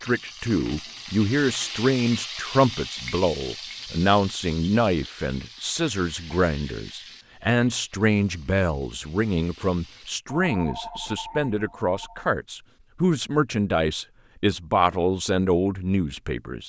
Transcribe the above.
Trick 2, you hear strange trumpets blow, announcing knife and scissors grinders, and strange bells ringing from strings suspended across carts, whose merchandise is bottles and old newspapers.